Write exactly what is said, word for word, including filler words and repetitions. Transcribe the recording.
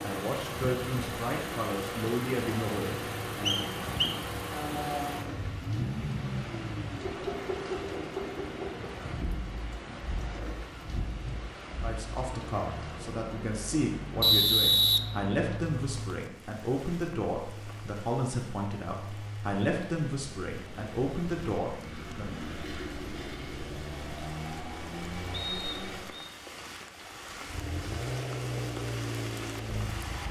Uh, watch Bertrand's bright colors slowly at the north. Lights off the car so that we can see what we are doing. I left them whispering and opened the door that Hollins had pointed out. I left them whispering and opened the door.